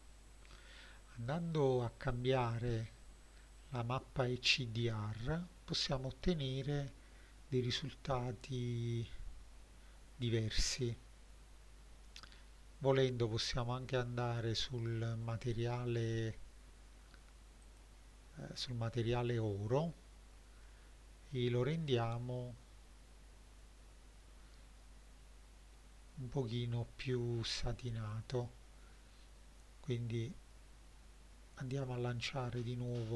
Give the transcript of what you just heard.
Andando a cambiare la mappa ECDR possiamo ottenere dei risultati diversi. Volendo possiamo anche andare sul materiale oro e lo rendiamo un pochino più satinato, quindi andiamo a lanciare di nuovo